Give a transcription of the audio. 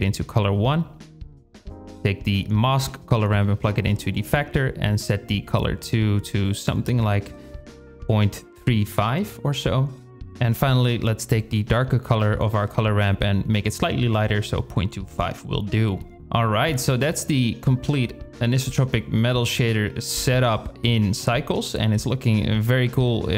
into color 1. Take the mask color ramp and plug it into the factor and set the color 2 to something like 0.35 or so. And finally, let's take the darker color of our color ramp and make it slightly lighter, so 0.25 will do. All right, so that's the complete anisotropic metal shader setup in Cycles, and it's looking very cool.